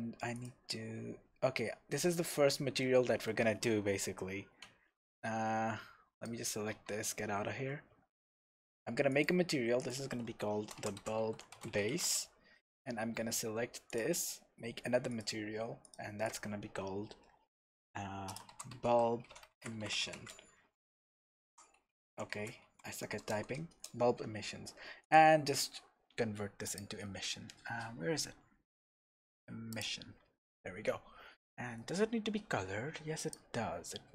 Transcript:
I need to, okay, this is the first material that we're gonna do basically. Let me just select this, get out of here. I'm gonna make a material. This is gonna be called the bulb base, and I'm gonna select this, make another material, and that's gonna be called bulb emission. Okay, I suck at typing. Bulb emissions, and just convert this into emission. Where is it? Emission. There we go. And does it need to be colored? Yes, it does. It